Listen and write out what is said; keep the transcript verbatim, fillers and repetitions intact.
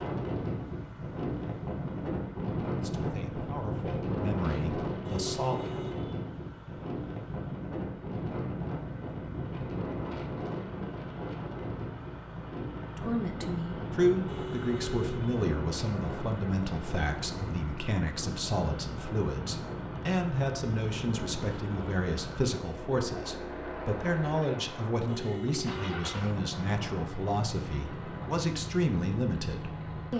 To a powerful memory, the solid. Dormant to me. True, the Greeks were familiar with some of the fundamental facts of the mechanics of solids and fluids, and had some notions respecting the various physical forces, but their knowledge of what until recently was known as natural philosophy was extremely limited.